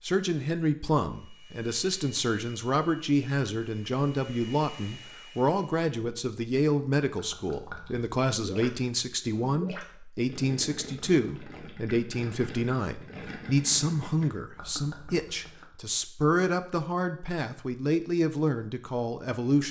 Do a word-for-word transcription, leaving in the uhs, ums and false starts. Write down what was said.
Surgeon Henry Plum and Assistant Surgeons Robert G. Hazard and John W. Lawton were all graduates of the Yale Medical School in the classes of eighteen sixty-one, eighteen sixty-two, and eighteen fifty-nine. Need some hunger, some itch, to spur it up the hard path we lately have learned to call evolution.